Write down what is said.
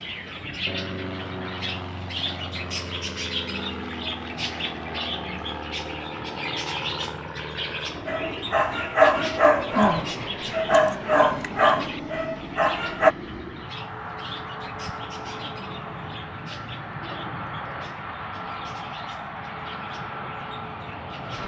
(no speech)